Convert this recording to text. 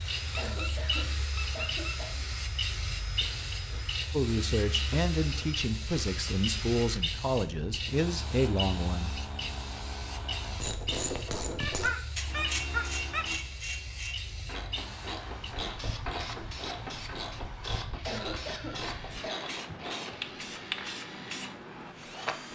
Research and in teaching physics in schools and colleges is a long one.